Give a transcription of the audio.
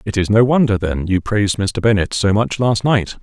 It is no wonder, then, you praised Mr. Bennet so much last night.